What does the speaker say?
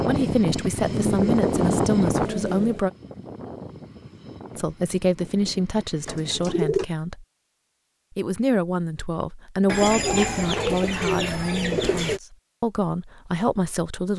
When he finished, we sat for some minutes in a stillness which was only broken as he gave the finishing touches to his shorthand account. It was nearer 1 than 12, and a wild bleak night blowing hard and raining in torrents. All gone, I helped myself to a little